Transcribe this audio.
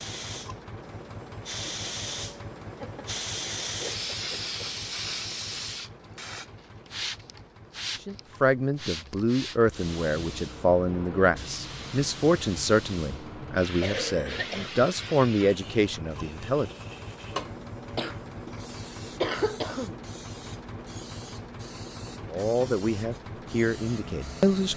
Fragment of blue earthenware which had fallen in the grass. Misfortune certainly, as we have said, does form the education of the intelligent. All that we have here indicated.